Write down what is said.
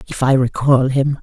if I recall him.